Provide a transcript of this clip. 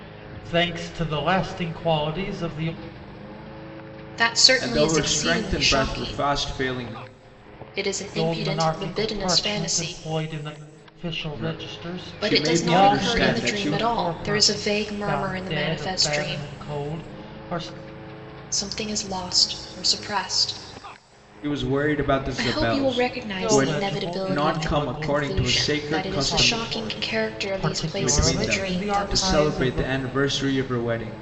Thanks to the lasting qualities of the... That certainly is exceedingly shocking. Fast-failing. It is an impudent, libidinous fantasy. But it does not occur in the dream at all. There is a vague murmur in the manifest dream. Something is lost or suppressed. He was worried about the Zabels. I hope you will recognize the inevitability not come according to a sacred that it is the shocking character of these places in the dream that was to celebrate the anniversary of her wedding.